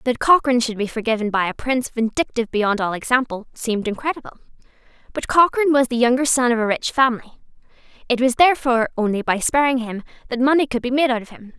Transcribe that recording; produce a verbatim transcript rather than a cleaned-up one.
That Cochrane should be forgiven by a prince vindictive beyond all example seemed incredible. But Cochrane was the younger son of a rich family. It was therefore only by sparing him that money could be made out of him.